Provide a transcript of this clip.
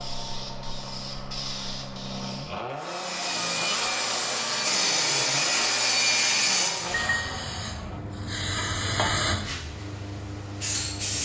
(no speech)